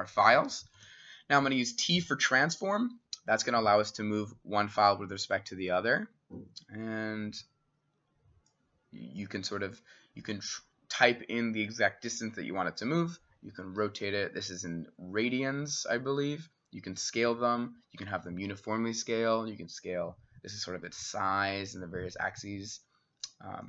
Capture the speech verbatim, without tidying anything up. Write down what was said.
our files. Now I'm going to use T for transform. That's going to allow us to move one file with respect to the other. And you can sort of, you can tr type in the exact distance that you want it to move. You can rotate it. This is in radians, I believe. You can scale them. You can have them uniformly scale. You can scale. This is sort of its size and the various axes. Um,